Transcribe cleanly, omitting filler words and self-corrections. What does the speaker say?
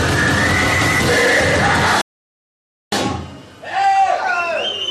(no speech)